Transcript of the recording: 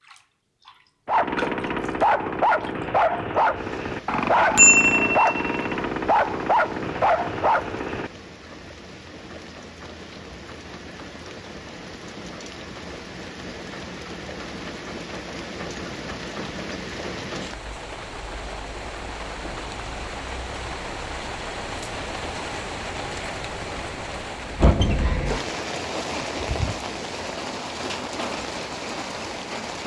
(no speech)